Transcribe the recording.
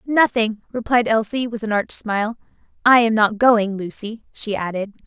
"Nothing," replied Elsie with an arch smile. "I am not going, Lucy," she added.